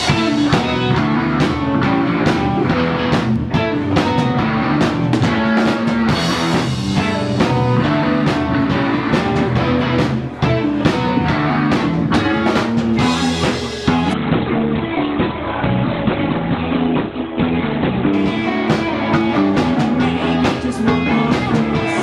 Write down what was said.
(no speech)